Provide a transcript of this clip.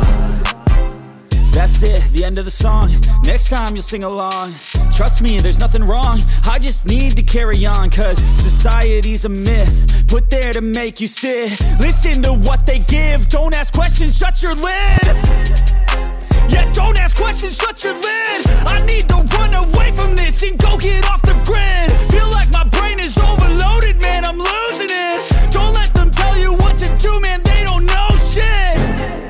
That's it, the end of the song. Next time you'll sing along. Trust me, there's nothing wrong. I just need to carry on, cause society's a myth put there to make you sit. Listen to what they give. Don't ask questions, shut your lid. Yeah, don't ask questions, shut your lid. I need to run away from this and go get off the grid. Feel like my brain is overloaded, man, I'm losing it. Don't let them tell you what to do, man, they don't know shit.